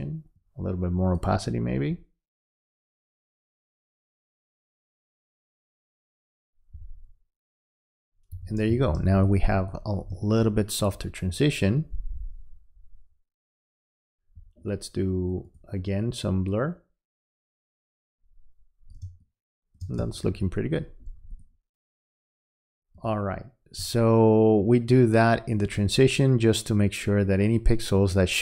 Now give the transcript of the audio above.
A little bit more opacity maybe. And there you go. Now we have a little bit softer transition. Let's do again some blur. And that's looking pretty good. All right. So we do that in the transition just to make sure that any pixels that